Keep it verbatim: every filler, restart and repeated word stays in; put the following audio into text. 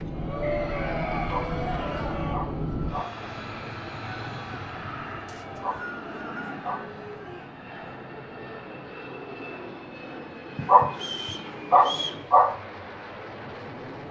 (no speech)